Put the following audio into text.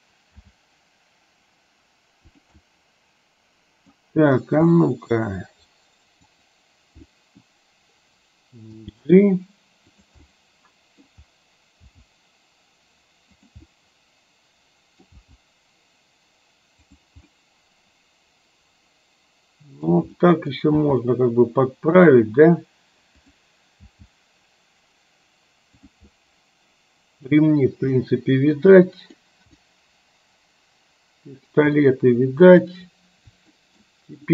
Так, а ну-ка. G. Ну, так еще можно как бы подправить, да? Ремни, в принципе, видать. Пистолеты видать.